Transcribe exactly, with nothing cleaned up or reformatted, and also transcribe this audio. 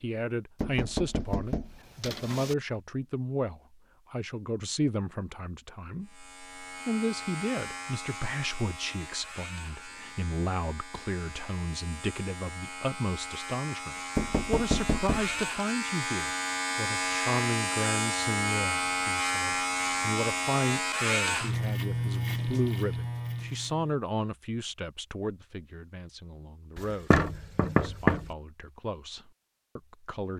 He added, "I insist upon it that the mother shall treat them well. I shall go to see them from time to time." And this he did. "Mister Bashwood," she explained, in loud, clear tones indicative of the utmost astonishment, "what a surprise to find you here." "What a charming grand seigneur," he said, "and what a fine air he had with his blue ribbon." She sauntered on a few steps toward the figure advancing along the road. The spy followed her close. Her color